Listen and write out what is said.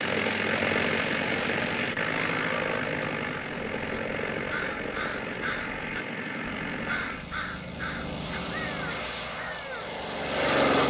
(no speech)